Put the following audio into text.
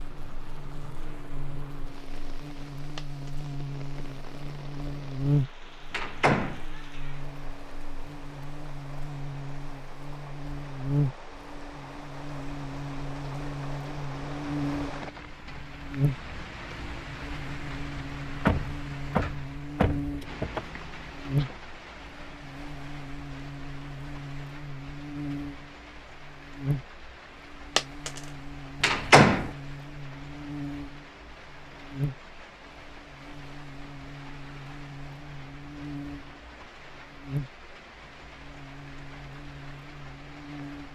(no speech)